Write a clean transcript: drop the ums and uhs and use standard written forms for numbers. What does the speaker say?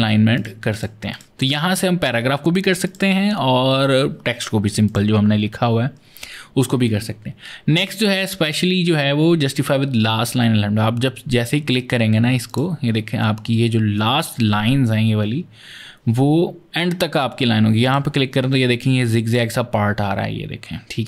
Alignment कर सकते हैं। तो यहाँ से हम पैराग्राफ को भी कर सकते हैं और टेक्स्ट को भी, सिंपल जो हमने लिखा हुआ है उसको भी कर सकते हैं। नेक्स्ट जो है स्पेशली जो है वो justify with last line alignment. आप जब जैसे ही क्लिक करेंगे ना इसको, ये देखें आपकी ये जो लास्ट लाइन्स हैं ये वाली, वो एंड तक आपकी लाइन होगी। यहाँ पे क्लिक करें तो ये देखें ये जिगजैग सा पार्ट आ रहा है, ये देखें, ठीक